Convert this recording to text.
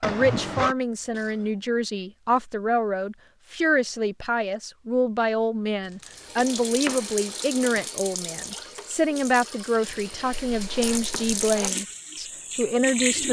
a rich farming center in New Jersey, off the railroad, furiously pious, ruled by old man, unbelievably ignorant old man, sitting about the grocery talking of James G. Blaine, who introduced her